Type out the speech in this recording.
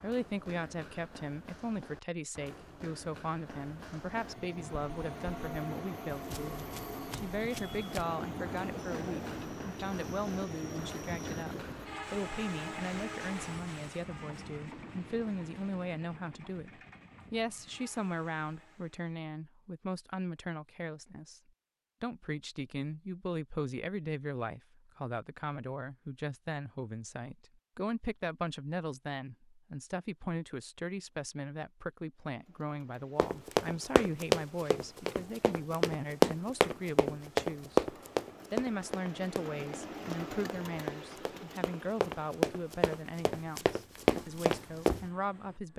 I really think we ought to have kept him, if only for Teddy's sake. He was so fond of him, and perhaps baby's love would have done for him what we failed to do. She buried her big doll and forgot it for a week, and found it well mildewed when she dragged it up. They will pay me, and I'd like to earn some money as the other boys do, and fiddling is the only way I know how to do it. Yes, she's somewhere round, returned Anne, with most unmaternal carelessness. Don't preach, Deacon. You bully Posy every day of your life, called out the Commodore, who just then hove in sight. Go and pick that bunch of nettles then. And Stuffy pointed to a sturdy specimen of that prickly plant growing by the wall. I'm sorry you hate my boys, because they can be well-mannered and most agreeable when they choose. Then they must learn gentle ways and improve their manners, and having girls about will do it better than anything else. His waistcoat, and Rob up his